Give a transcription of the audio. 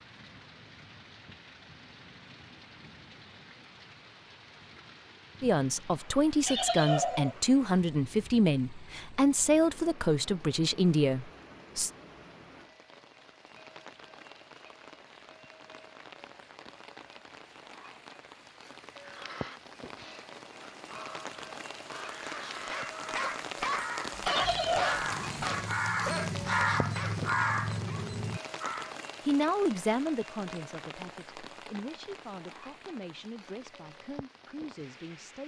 of 26 guns and 250 men, and sailed for the coast of British India. He now examined the contents of the packet, in which he found a proclamation addressed by cruisers being stationed